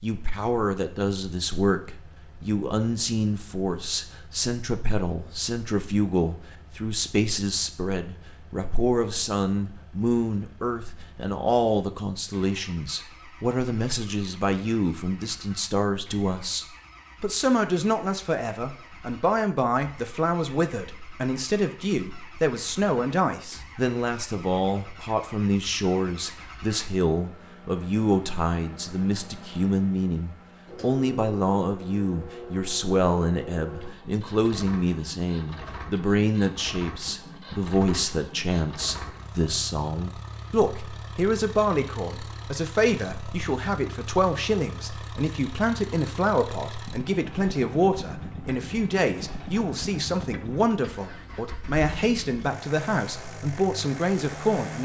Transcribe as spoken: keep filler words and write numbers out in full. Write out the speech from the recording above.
You power that does this work, you unseen force, centripetal, centrifugal, through spaces spread, rapport of sun, moon, earth, and all the constellations. What are the messages by you from distant stars to us? But summer does not last forever, and by and by the flowers withered, and instead of dew there was snow and ice. Then last of all, hot from these shores, this hill, of you, O tides, the mystic human meaning. Only by law of you, your swell and ebb, enclosing me the same, the brain that shapes, the voice that chants, this song. Look, here is a barleycorn. As a favour, you shall have it for twelve shillings, and if you plant it in a flower pot and give it plenty of water, in a few days you will see something wonderful. But may I hasten back to the house and bought some grains of corn